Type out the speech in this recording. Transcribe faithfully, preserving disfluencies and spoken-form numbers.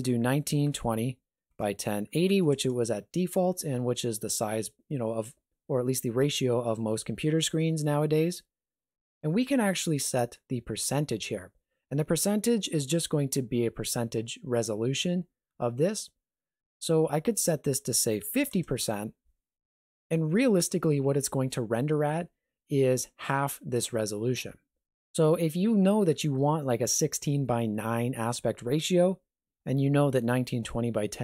do nineteen twenty by ten eighty, which it was at default, and which is the size, you know, of, or at least the ratio of most computer screens nowadays. And we can actually set the percentage here. And the percentage is just going to be a percentage resolution of this. So I could set this to say fifty percent. And realistically, what it's going to render at is half this resolution. So if you know that you want like a sixteen by nine aspect ratio, and you know that nineteen twenty by ten